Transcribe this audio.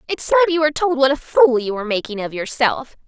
It's time you were told what a fool you were making of yourself.